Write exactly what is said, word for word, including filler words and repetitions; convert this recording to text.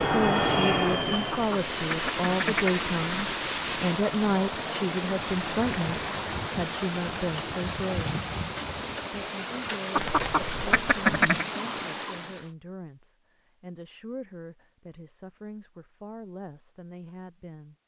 So she had lived in solitude all the daytime, and at night she would have been frightened had she not been so brave. So every day the poor Prince thanked her for her endurance, and assured her that his sufferings were far less than they had been.